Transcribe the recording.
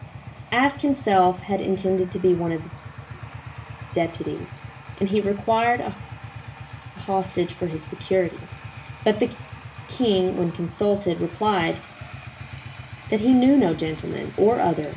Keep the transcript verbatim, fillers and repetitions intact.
Aske himself had intended to be one of the deputies, and he required a hostage for his security. But the king, when consulted, replied that he knew no gentleman or other